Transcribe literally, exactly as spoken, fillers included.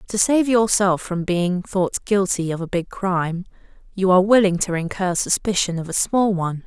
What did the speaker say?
To save yourself from being thought guilty of a big crime, you are willing to incur suspicion of a small one.